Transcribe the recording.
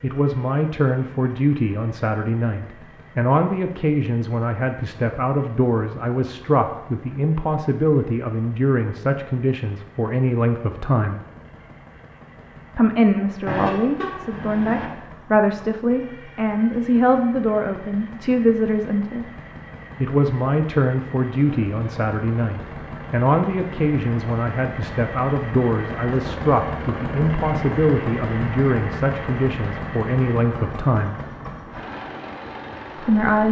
It was my turn for duty on Saturday night, and on the occasions when I had to step out of doors I was struck with the impossibility of enduring such conditions for any length of time. "Come in, Mr. Lawley," said Thorndyke, rather stiffly, and, as he held the door open, the two visitors entered. It was my turn for duty on Saturday night, and on the occasions when I had to step out of doors I was struck with the impossibility of enduring such conditions for any length of time. In their eyes